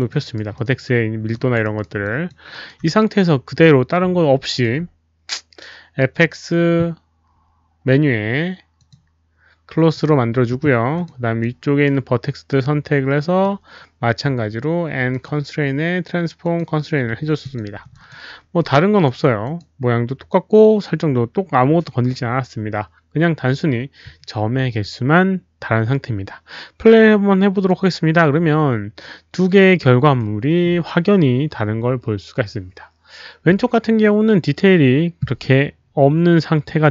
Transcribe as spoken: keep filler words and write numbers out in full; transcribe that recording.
높였습니다. 거텍스의 밀도나 이런 것들을. 이 상태에서 그대로 다른 것 없이 에펙스 메뉴에 클로스로 만들어주고요. 그 다음 위쪽에 있는 버텍스들 선택을 해서 마찬가지로 and constraint에 transform constraint을 해줬습니다. 뭐 다른 건 없어요. 모양도 똑같고 설정도 똑 아무것도 건들지 않았습니다. 그냥 단순히 점의 개수만 다른 상태입니다. 플레이 한번 해보도록 하겠습니다. 그러면 두 개의 결과물이 확연히 다른 걸 볼 수가 있습니다. 왼쪽 같은 경우는 디테일이 그렇게 없는 상태가